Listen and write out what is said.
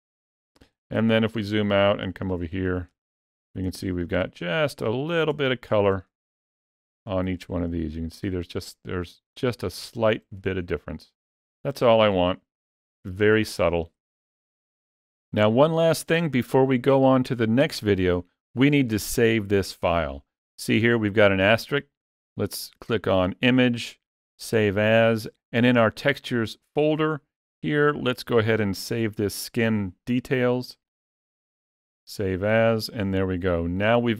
And then if we zoom out and come over here, we can see we've got just a little bit of color on each one of these. You can see there's just a slight bit of difference. That's all I want. Very subtle. Now, one last thing before we go on to the next video, we need to save this file. See here, we've got an asterisk. Let's click on Image, Save As, and in our Textures folder here, let's go ahead and save this Skin Details. Save As, and there we go. Now we've